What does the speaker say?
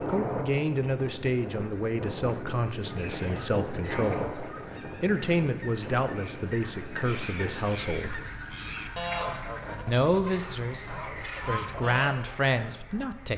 Cope gained another stage on the way to self-consciousness and self-control. Entertainment was doubtless the basic curse of this household. No visitors, for his grand friends would not take